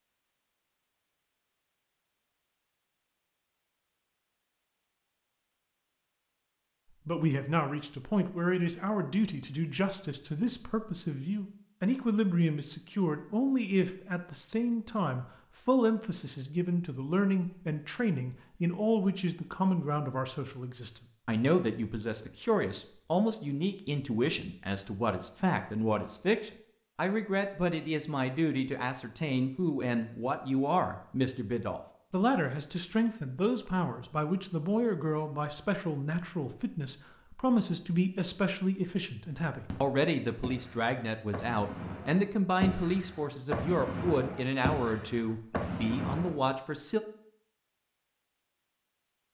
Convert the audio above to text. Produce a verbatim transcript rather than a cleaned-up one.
But we have now reached a point where it is our duty to do justice to this purposive view. An equilibrium is secured only if, at the same time, full emphasis is given to the learning and training in all which is the common ground of our social existence. I know that you possess a curious, almost unique intuition as to what is fact and what is fiction. I regret, but it is my duty to ascertain who and what you are, Mister Biddulph. The latter has to strengthen those powers by which the boy or girl, by special natural fitness, promises to be especially efficient and happy. Already the police dragnet was out, and the combined police forces of Europe would, in an hour or two, be on the watch for sil-